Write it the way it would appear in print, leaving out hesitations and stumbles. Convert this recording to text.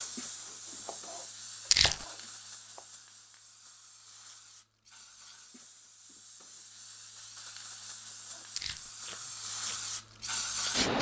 (no speech)